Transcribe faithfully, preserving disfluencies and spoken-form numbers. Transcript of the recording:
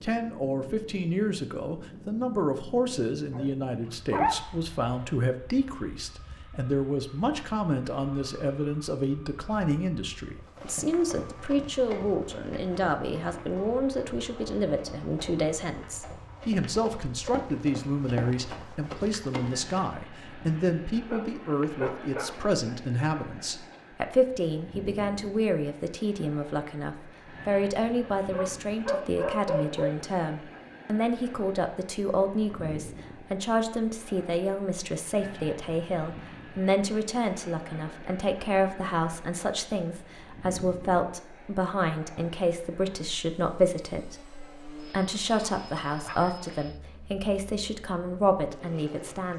ten or fifteen years ago, the number of horses in the United States was found to have decreased, and there was much comment on this evidence of a declining industry. It seems that the preacher Waldron in Derby has been warned that we should be delivered to him two days hence. He himself constructed these luminaries and placed them in the sky, and then peopled the earth with its present inhabitants. At fifteen, he began to weary of the tedium of Luckenough, varied only by the restraint of the academy during term, and then he called up the two old negroes and charged them to see their young mistress safely at Hay Hill, and then to return to Luckenough and take care of the house and such things as were felt behind in case the British should not visit it, and to shut up the house after them in case they should come and rob it and leave it standing.